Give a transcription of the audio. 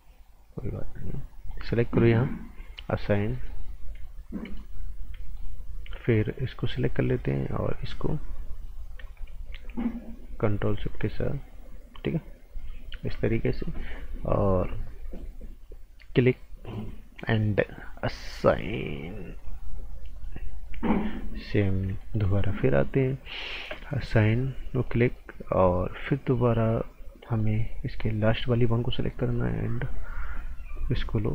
कोई बात नहीं, सेलेक्ट करो यहाँ असाइन, फिर इसको सिलेक्ट कर लेते हैं और इसको कंट्रोल शिफ्ट के साथ, ठीक है, इस तरीके से, और क्लिक एंड असाइन। सेम दोबारा फिर आते हैं, असाइन नो क्लिक, और फिर दोबारा हमें इसके लास्ट वाली वन को सिलेक्ट करना है एंड इसको लो